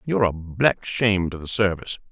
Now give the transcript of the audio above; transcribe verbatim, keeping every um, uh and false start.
You're a black shame to the service.